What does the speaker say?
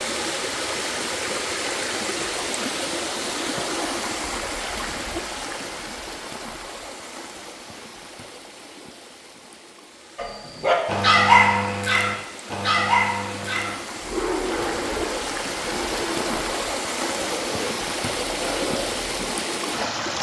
(no speech)